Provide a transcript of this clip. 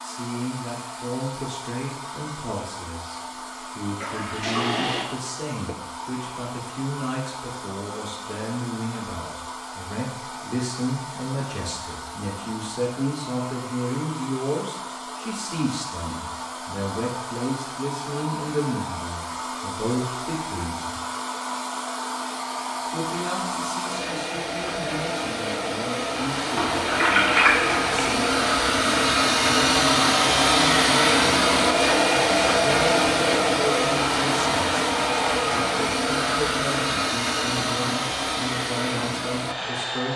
Seeing that both the straight and tortuous, who could believe the same which but a few nights before was there moving about, erect, distant, and majestic. In a few seconds after hearing the oars, she seized them, their wet blades glistening in the moonlight, and both between them. Looking up to see as quickly